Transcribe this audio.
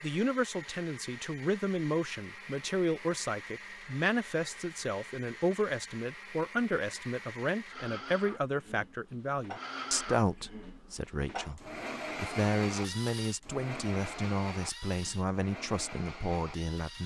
The universal tendency to rhythm and motion, material or psychic, manifests itself in an overestimate or underestimate of rent and of every other factor in value. Stout, said Rachel. If there is as many as 20 left in all this place who have any trust in the poor dear lad